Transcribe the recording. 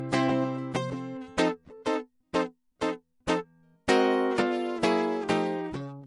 (no speech)